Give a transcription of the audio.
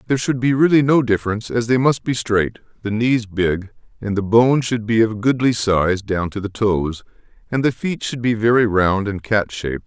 There should be really no difference, as they must be straight, the knees big, and the bone should be of goodly size down to the toes, and the feet should be very round and cat-shaped.